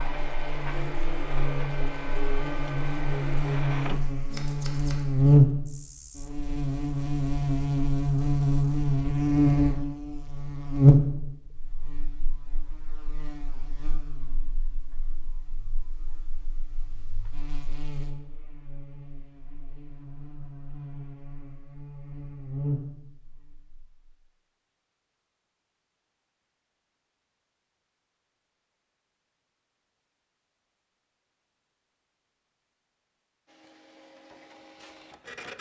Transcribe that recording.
(no speech)